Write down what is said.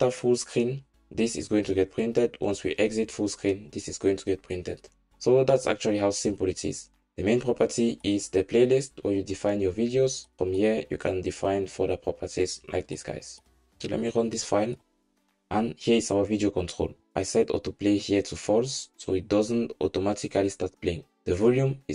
After full screen, this is going to get printed. Once we exit full screen, this is going to get printed. So that's actually how simple it is. The main property is the playlist where you define your videos. From here, you can define further properties like this, guys. So let me run this file. And here is our video control. I set autoplay here to false, so it doesn't automatically start playing. The volume is